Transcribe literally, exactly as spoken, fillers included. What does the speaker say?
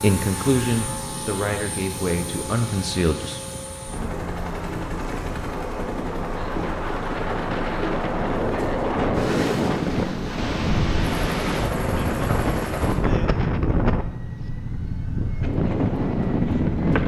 In conclusion, the rider gave way to unconcealed